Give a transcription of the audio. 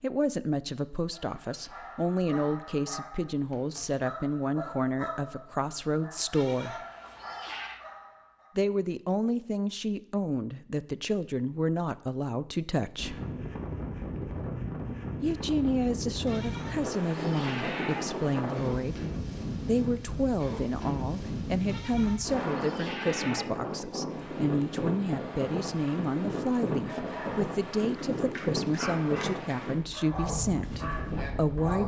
It wasn't much of a post office, only an old case of pigeonholes set up in one corner of a crossroads store. They were the only things she owned that the children were not allowed to touch. Eugenia is a sort of cousin of mine, explained Lloyd. They were 12 in all and had come in several different Christmas boxes, and each one had Betty's name on the flyleaf with the date of the Christmas on which it happened to be sent. A wide